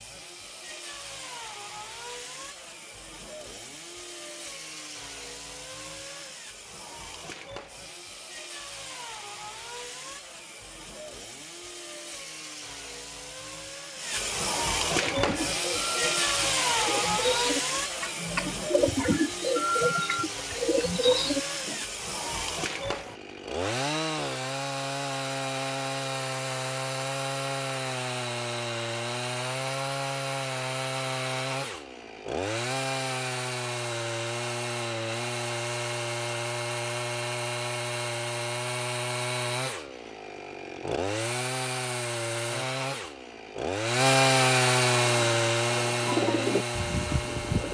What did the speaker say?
(no speech)